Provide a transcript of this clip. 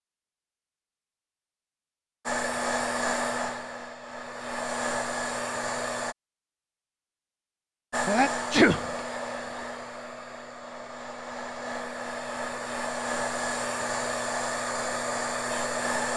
(no speech)